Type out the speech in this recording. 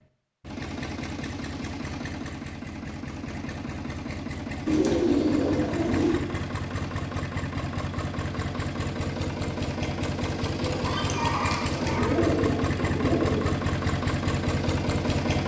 (no speech)